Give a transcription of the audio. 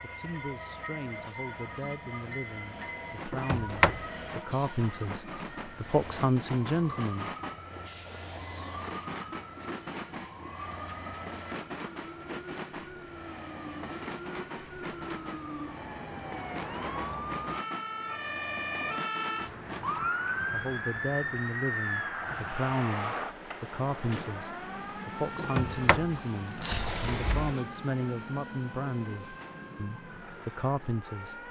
The timbers strain to hold the dead and the living, the ploughmen, the carpenters, the fox-hunting gentlemen. To hold the dead and the living, the ploughmen, the carpenters, the fox-hunting gentlemen, and the farmers smelling of mutton brandy. The carpenters,